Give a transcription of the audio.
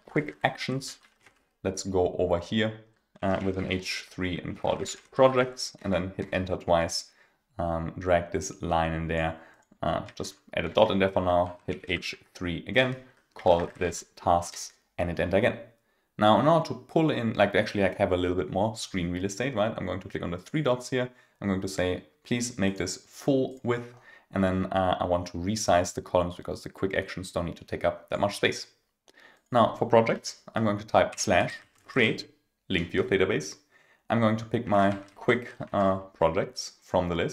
quick actions. Let's go over here with an H3 and call this projects, and then hit enter twice, drag this line in there, just add a dot in there for now, hit H3 again, call this tasks, and hit enter again. Now in order to pull in, like actually have a little bit more screen real estate, right? I'm going to click on the 3 dots here. I'm going to say, please make this full width. And then I want to resize the columns because the quick actions don't need to take up that much space. Now for projects, I'm going to type /create link view of database. I'm going to pick my quick projects from the list.